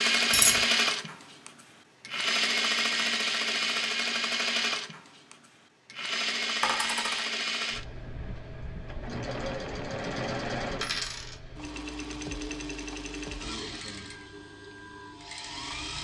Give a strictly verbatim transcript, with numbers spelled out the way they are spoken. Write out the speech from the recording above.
(no speech)